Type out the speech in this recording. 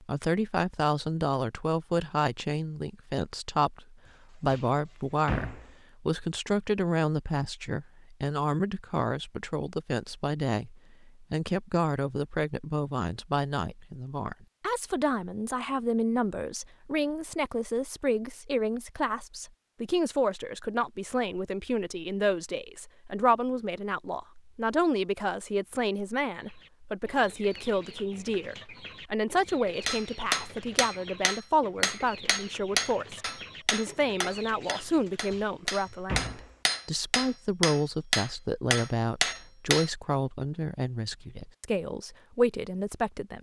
A $35,000 12-foot-high chain-link fence topped by barbed wire was constructed around the pasture, and armored cars patrolled the fence by day and kept guard over the pregnant bovines by night in the barn. As for diamonds, I have them in numbers. Rings, necklaces, sprigs, earrings, clasps. The king's foresters could not be slain with impunity in those days, and Robin was made an outlaw, not only because he had slain his man, but because he had killed the king's deer. And in such a way it came to pass that he gathered a band of followers about him in Sherwood Forest, and his fame as an outlaw soon became known throughout the land. Despite the rolls of dust that lay about, Joyce crawled under and rescued it. Scales waited and inspected them.